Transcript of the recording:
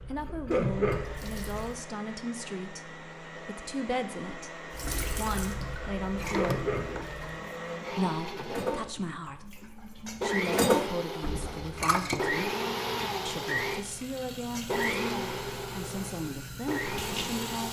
An upper room in a dull Stoniton street, with 2 beds in it. One laid on the floor. Now, touch my heart. She laid the photographs to be found with me. Should like to see her again, and since only a friend,